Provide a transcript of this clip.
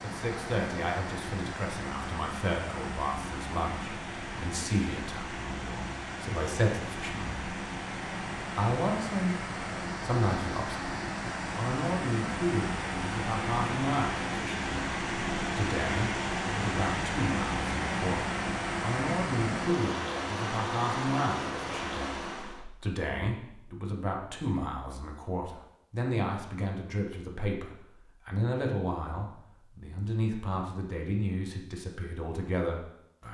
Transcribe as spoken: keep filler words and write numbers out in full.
At six thirty, I had just finished dressing after my third cold bath as lunch, and Celia tapped on the door. So I said to the fisherman, I want some, some nice lobster on an ordinary cruise about half a mile. Today, it's about two miles and a quarter. On an ordinary cruise, it's about half a mile. Today, it was about two miles and a quarter. Then the ice began to drip through the paper, and in a little while, the underneath part of the Daily News had disappeared altogether. By